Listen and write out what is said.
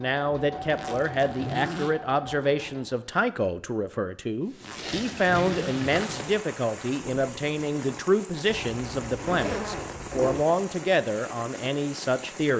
Now that Kepler had the accurate observations of Tycho to refer to, he found immense difficulty in obtaining the true positions of the planets or along together on any such theory.